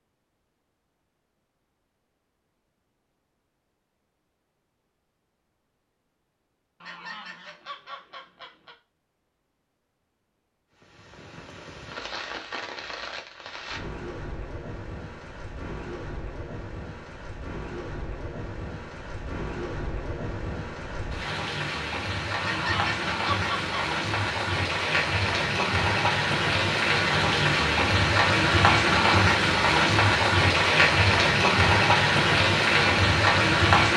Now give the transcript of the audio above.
(no speech)